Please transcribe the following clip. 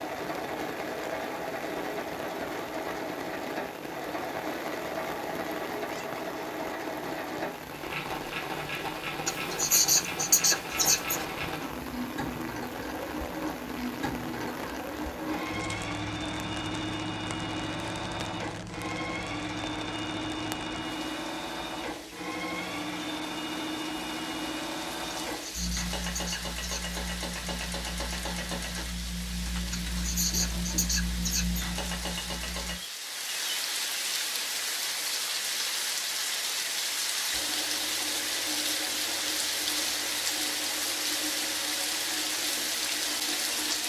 (no speech)